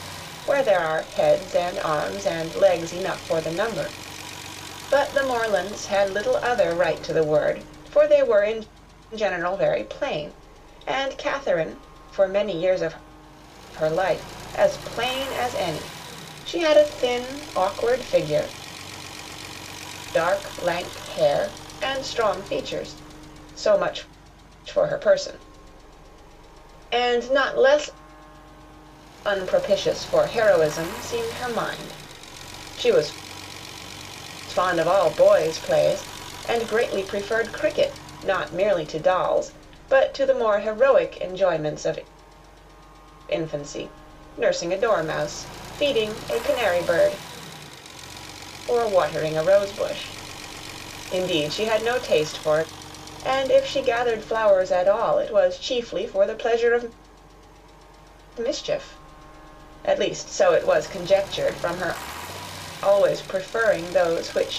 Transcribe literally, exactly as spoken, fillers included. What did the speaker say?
where there are heads and arms and legs enough for the number. But the moorlands had little other right to the word, for they were in general very plain, and Catherine, for many years of her life, as plain as any. She had a thin, awkward figure, dark, lank hair, and strong features. So much for her person. And not less unpropitious for heroism seemed her mind. She was fond of all boys' plays, and greatly preferred cricket, not merely to dolls, but to the more heroic enjoyments of infancy, nursing a dormouse, feeding a canary bird, or watering a rose bush. Indeed, she had no taste for it, and if she gathered flowers at all, it was chiefly for the pleasure of mischief. At least so it was conjectured from her always preferring those which